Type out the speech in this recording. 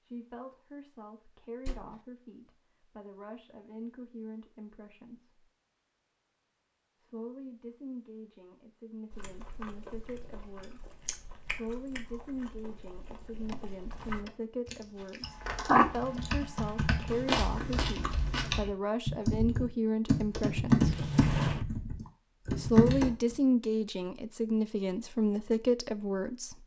She felt herself carried off her feet by the rush of incoherent impressions. Slowly disengaging its significance from the thicket of words. She felt herself carried off her feet by the rush of incoherent impressions. Slowly disengaging its significance from the thicket of words.